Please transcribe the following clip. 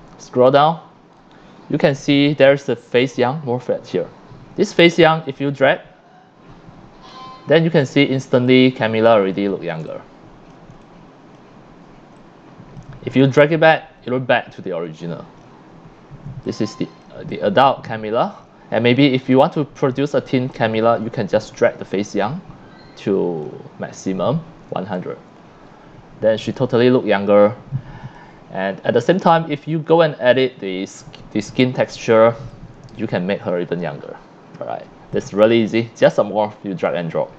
scroll down, you can see there's a face young MOSFET here. This face young, if you drag, then you can see instantly Camila already look younger. If you drag it back, it'll back to the original. This is the adult Camila. And maybe if you want to produce a teen Camila, you can just drag the face young to maximum 100. Then she totally look younger. And at the same time, if you go and edit the skin texture, you can make her even younger. All right, that's really easy. Just a morph, you drag and drop.